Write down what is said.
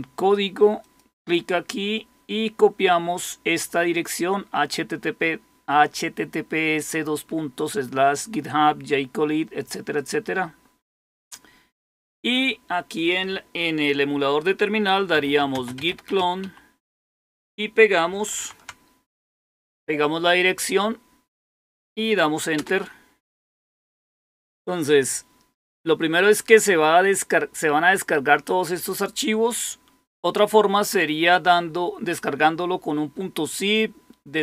código, clic aquí y copiamos esta dirección https://github, etcétera, etcétera. Y aquí en el emulador de terminal daríamos git clone y pegamos la dirección y damos enter. Entonces, lo primero es que se van a descargar todos estos archivos. Otra forma sería descargándolo con un .zip,